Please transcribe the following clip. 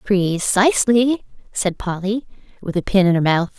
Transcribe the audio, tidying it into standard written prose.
"Precisely," said Polly, with a pin in her mouth.